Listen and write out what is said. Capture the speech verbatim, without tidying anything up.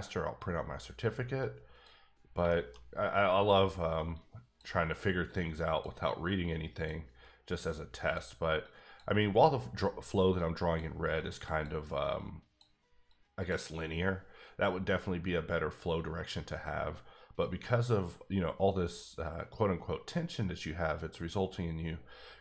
I'll print out my certificate. But I, I love um, trying to figure things out without reading anything, just as a test. But I mean, while the flow that I'm drawing in red is kind of, um, I guess, linear, that would definitely be a better flow direction to have. But because of, you know, all this uh, quote unquote tension that you have, it's resulting in you